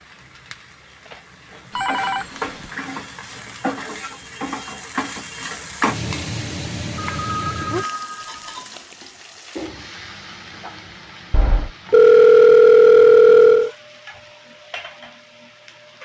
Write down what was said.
(no speech)